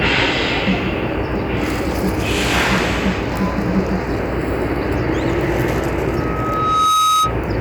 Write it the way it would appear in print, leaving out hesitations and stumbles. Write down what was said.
(no speech)